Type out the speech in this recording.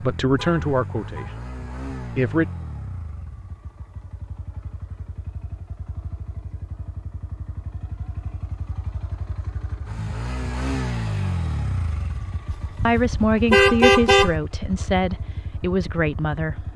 But to return to our quotation, if Rich Iris Morgan cleared his throat and said, "It was great, Mother."